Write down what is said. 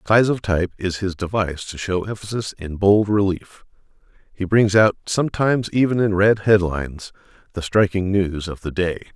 Size of type is his device to show emphasis in bold relief. He brings out, sometimes even in red headlines, the striking news of the day.